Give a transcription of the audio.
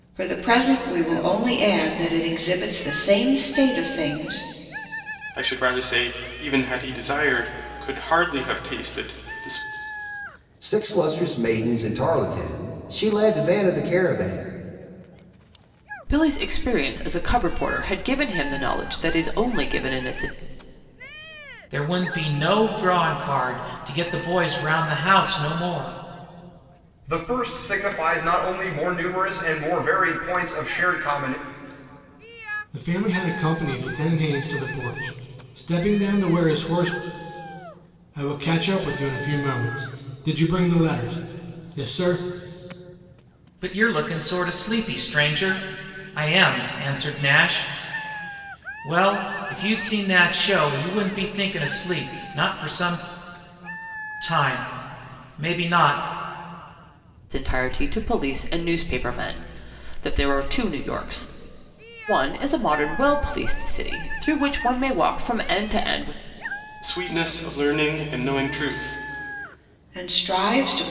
For the present we will only add that it exhibits the same state of things. I should rather say, even had he desired, could hardly have tasted this. 6 lustrous maidens in tarlatan, she led the van of the caravan. Billy's experience as a cupboard porter had given him the knowledge that is only given in its... There wouldn't be no drawing card to get the boys round the house no more. The first signifies not only more numerous and more varied points of shared common... The family had accompanied Lieutenant Haynes to the porch, stepping down to where his horse... I will catch up with you in a few moments. Did you bring the letters? Yes, sir. But you're looking sort of sleepy, stranger. I am, answered Nash. Well, if you'd seen that show, you wouldn't be thinking of sleep. Not for some time. Maybe not. Its entirety to police and newspapermen. That there are 2 New Yorks. One is a modern, well-policed city, through which one may walk from end to end. Sweetness of learning and knowing truth. And strives to